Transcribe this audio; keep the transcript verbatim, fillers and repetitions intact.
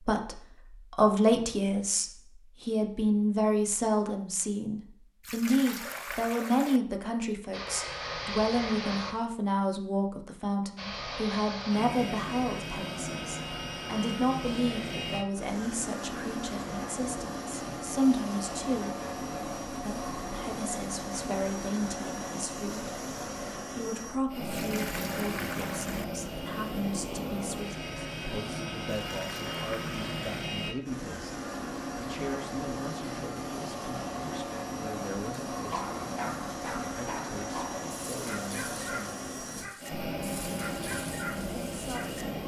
but of late years he had been very seldom seen. Indeed, there were many of the country folks dwelling within half an hour's walk of the fountain who had never beheld Pegasus, and did not believe that there was any such creature in existence. Sometimes, too, that Pegasus was very dainty in his food. He would crop a few of the baby blossoms that happened to be sweetest. Most of the bed blossoms are got from baby blossoms. The chairs in the nursery for the husband where there was a